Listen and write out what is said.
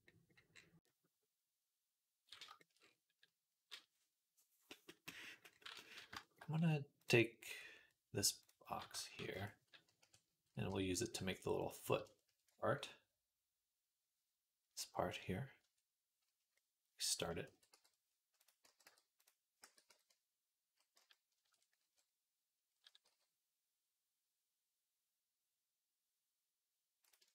I'm going to take this box here and we'll use it to make the little foot part. This part here. Start it.